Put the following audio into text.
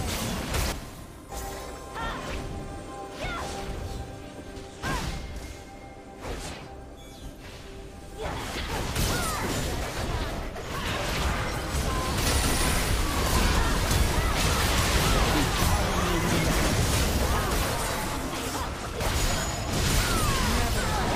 (no speech)